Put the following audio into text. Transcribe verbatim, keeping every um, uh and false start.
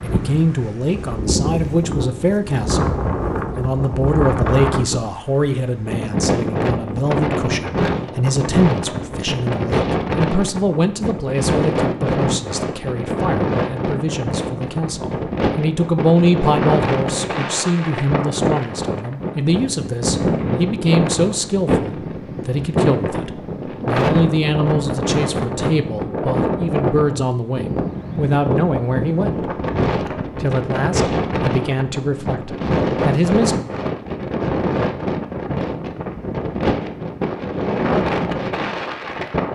We came to a lake on the side of which was a fair castle, and on the border of the lake he saw a hoary-headed man sitting upon a velvet cushion, and his attendants were fishing in the lake. And Percival went to the place where they kept the horses that carried firewood and provisions for the castle. And he took a bony piebald horse, which seemed to him the strongest of them. In the use of this, he became so skillful that he could kill with it not only the animals of the chase for the table, but even birds on the wing, without knowing where he went. Till at last he began to reflect that his misery